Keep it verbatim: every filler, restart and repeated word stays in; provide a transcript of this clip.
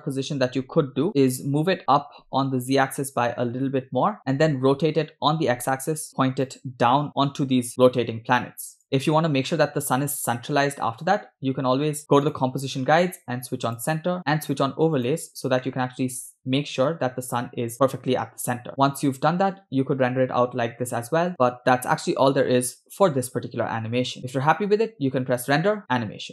position that you could do is move it up on the z-axis by a little bit more and then rotate it on the x-axis, point it down onto these rotating planets. If you want to make sure that the sun is centralized after that, you can always go to the composition guides and switch on center and switch on overlays so that you can actually make sure that the sun is perfectly at the center. Once you've done that, you could render it out like this as well, but that's actually all there is for this particular animation. If you're happy with it, you can press render animation.